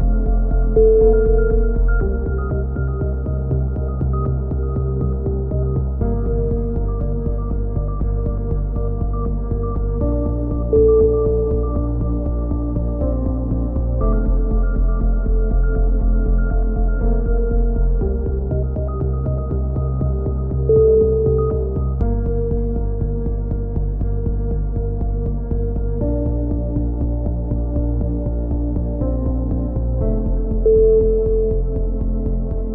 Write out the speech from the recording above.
(no speech)